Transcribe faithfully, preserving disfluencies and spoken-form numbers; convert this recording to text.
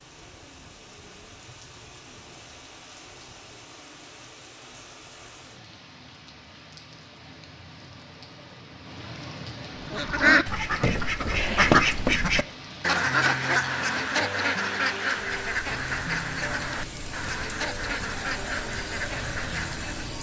(no speech)